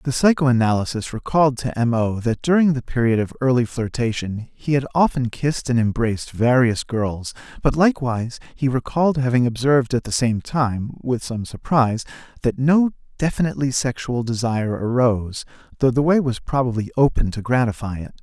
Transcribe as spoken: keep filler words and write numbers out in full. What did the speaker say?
The psychoanalysis recalled to M O that during the period of early flirtation, he had often kissed and embraced various girls, but likewise he recalled having observed at the same time, with some surprise, that no definitely sexual desire arose, though the way was probably open to gratify it.